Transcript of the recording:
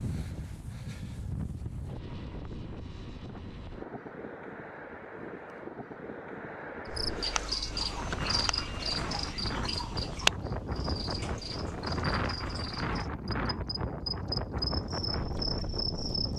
(no speech)